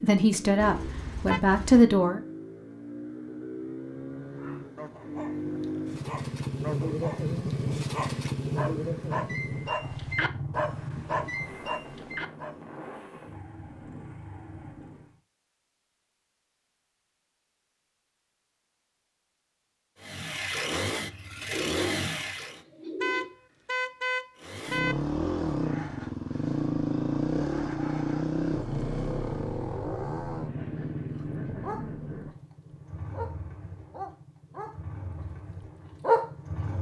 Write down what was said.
Then he stood up, went back to the door,